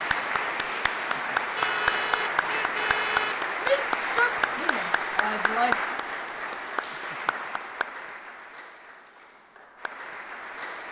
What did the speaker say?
I'd like to